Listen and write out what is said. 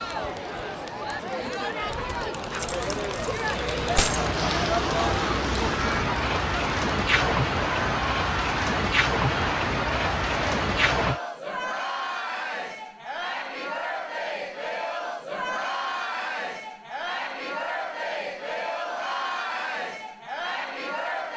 (no speech)